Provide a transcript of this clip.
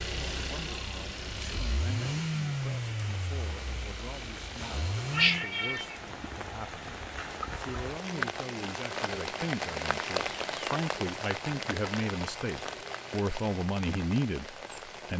Wonderhall and Leonard pressed before it was obvious now that the worst had happened. So allow me to tell you exactly what I think, I ventured. Frankly, I think you have made a mistake, worth all the money he needed.